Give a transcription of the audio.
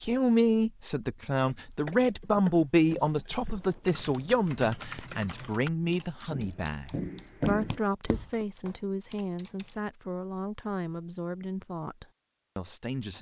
"Kill me," said the clown, "the red bumblebee on the top of the thistle yonder, and bring me the honey bag." Garth dropped his face into his hands and sat for a long time absorbed in thought.